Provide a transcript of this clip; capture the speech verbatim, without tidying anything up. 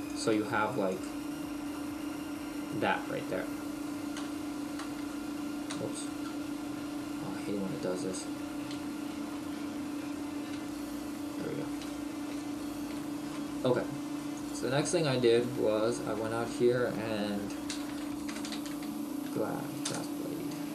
So you have like that right there. Oops. Oh, I hate when it does this. There we go. Okay. So the next thing I did was I went out here and grabbed that blade.